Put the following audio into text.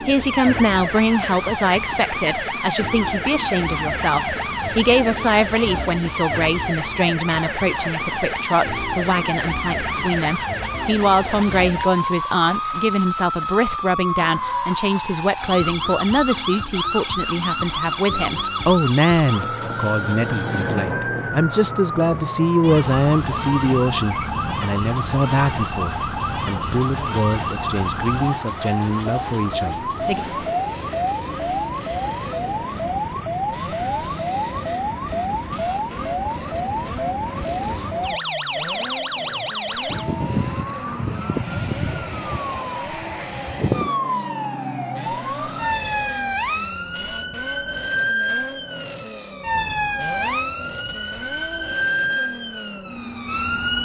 Here she comes now, bringing help as I expected. I should think you'd be ashamed of yourself. He gave a sigh of relief when he saw Grace and the strange man approaching at a quick trot, the wagon and plank between them. Meanwhile, Tom Gray had gone to his aunt's, given himself a brisk rubbing down, and changed his wet clothing for another suit he fortunately happened to have with him. "Oh, Nan," called Nettie from behind. "I'm just as glad to see you as I am to see the ocean, and I never saw that before." And the two little girls exchanged greetings of genuine love for each other.